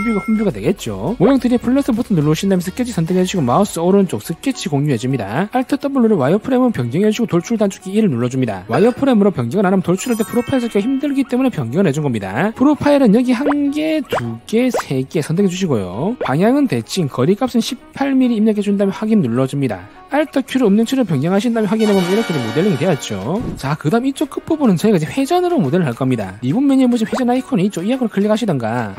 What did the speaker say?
홈뷰가 되겠죠. 모형 3D 플러스 버튼 눌러오신 다음에 스케치 선택해주시고 마우스 오른쪽 스케치 공유해줍니다. Alt W를 와이어프레임은 변경해주시고 돌출 단축키 1을 눌러줍니다. 와이어프레임으로 변경을 안하면 돌출할 때 프로파일 잡기가 힘들기 때문에 변경을 해준 겁니다. 프로파일은 여기 1개, 2개, 3개 선택해주시고요. 방향은 대칭, 거리값은 18mm 입력해준 다음에 확인 눌러줍니다. Alt Q로 음영치를 변경하신 다음에 확인해보면 이렇게 모델링이 되었죠. 자, 그 다음 이쪽 끝부분은 저희가 이제 회전으로 모델을 할 겁니다. 리본 메뉴에 보시면 회전 아이콘이 있죠. 이 아이콘을 클릭하시던가